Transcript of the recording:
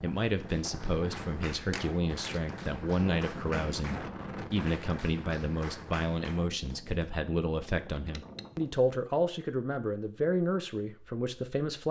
It might have been supposed from his Herculean strength that one night of carousing, even accompanied by the most violent emotions, could have had little effect on him. He told her all she could remember in the very nursery from which the famous